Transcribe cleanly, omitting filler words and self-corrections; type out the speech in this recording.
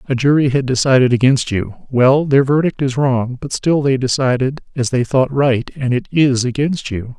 A jury had decided against you. Well, their verdict is wrong, but still they decided as they thought right, and it is against you.